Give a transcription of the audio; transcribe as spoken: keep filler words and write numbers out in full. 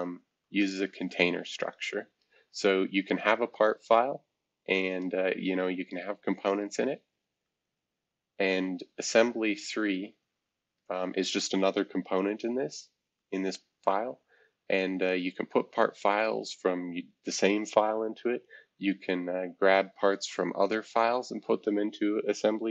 um, uses a container structure. So you can have a part file, and uh, you know, you can have components in it. And assembly three um, is just another component in this in this file. And uh, you can put part files from the same file into it. You can uh, grab parts from other files and put them into assembly